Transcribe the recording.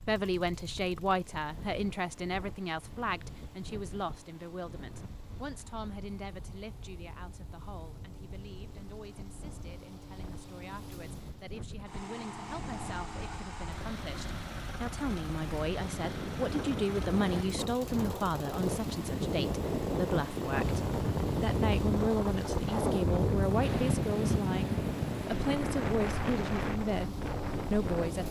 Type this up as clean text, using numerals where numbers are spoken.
Beverly went a shade whiter, her interest in everything else flagged, and she was lost in bewilderment. Once Tom had endeavored to lift Julia out of the hole, and he believed and always insisted in telling the story afterwards that if she had been willing to help herself, it could have been accomplished. "Now tell me, my boy," I said, "what did you do with the money you stole from your father on such and such date?" The bluff worked. That night, when Marilla went up to the east gable, where a white-faced girl was lying, a plaintive voice greeted her from bed. "No, boys, at